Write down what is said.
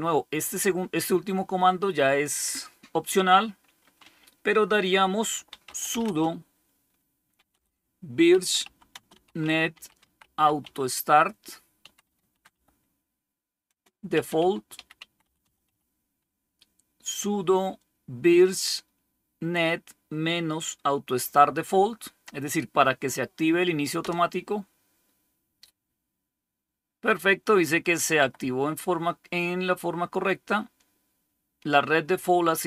De nuevo, este último comando ya es opcional, pero daríamos sudo birchnet autostart default sudo birchnet -autostart default, es decir, para que se active el inicio automático. Perfecto, dice que se activó en la forma correcta. La red default